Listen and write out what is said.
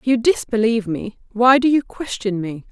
You disbelieve me. Why do you question me?